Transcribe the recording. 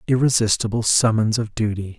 irresistible summons of duty.